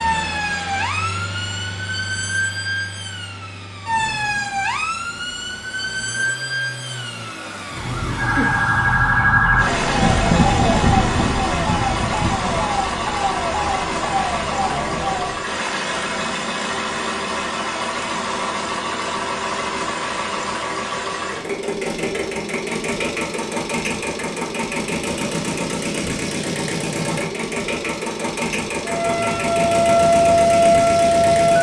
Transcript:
(no speech)